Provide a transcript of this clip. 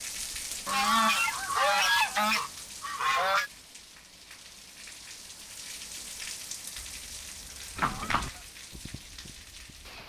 (no speech)